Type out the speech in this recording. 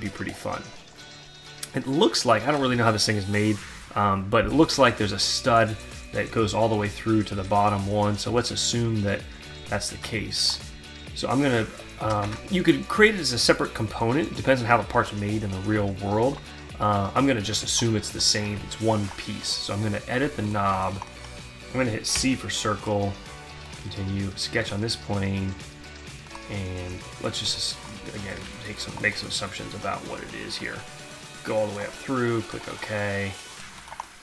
be pretty fun. It looks like, I don't really know how this thing is made, but it looks like there's a stud that goes all the way through to the bottom one, so let's assume that that's the case. So I'm going to, you could create it as a separate component, it depends on how the part's made in the real world. I'm going to just assume it's the same, it's one piece. So I'm going to edit the knob, I'm going to hit C for circle, continue, sketch on this plane, and let's just, again, make some assumptions about what it is here. Go all the way up through, click OK,